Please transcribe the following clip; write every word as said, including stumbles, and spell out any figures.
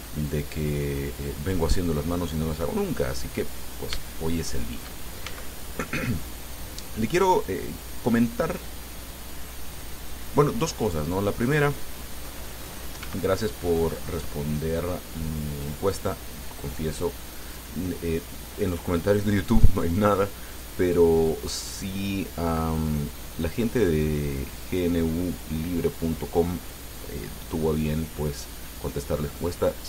de que eh, vengo haciendo las manos y no las hago nunca, así que pues hoy es el día. Le quiero eh, comentar, bueno, dos cosas, ¿no? La primera, gracias por responder mi encuesta. Confieso, eh, en los comentarios de YouTube no hay nada, pero sí um, la gente de G N U libre punto com eh, tuvo a bien pues contestar la encuesta.